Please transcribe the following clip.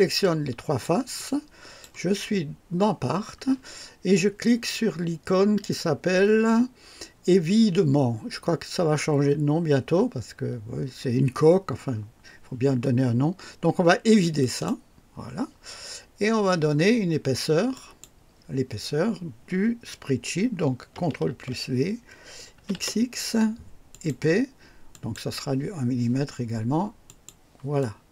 sélectionne les trois faces, je suis dans Part et je clique sur l'icône qui s'appelle Évidement. Je crois que ça va changer de nom bientôt parce que ouais, c'est une coque, enfin il faut bien donner un nom. Donc on va évider ça, voilà, et on va donner une épaisseur, l'épaisseur du spreadsheet, donc CTRL+V, XX, épais, donc ça sera du 1 mm également, voilà.